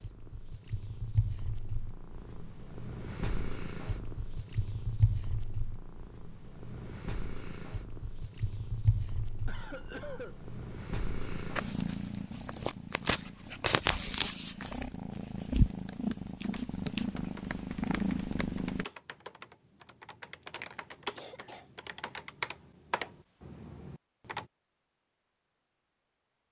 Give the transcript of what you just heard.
(no speech)